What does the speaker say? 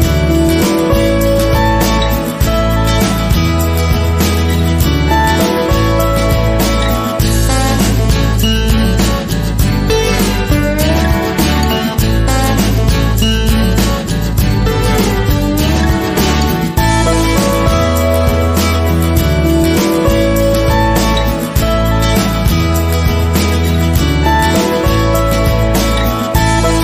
(no speech)